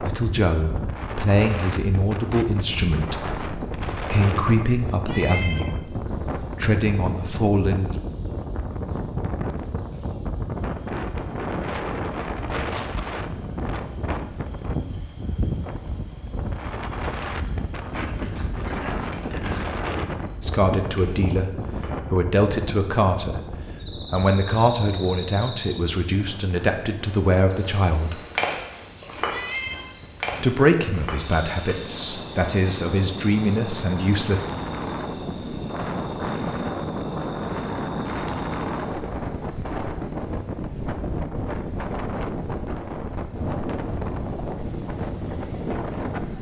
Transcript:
Little Joe, playing his inaudible instrument, came creeping up the avenue, treading on the fallen discarded to a dealer, who had dealt it to a carter, and when the carter had worn it out, it was reduced and adapted to the wear of the child. To break him of his bad habits, that is, of his dreaminess and useless...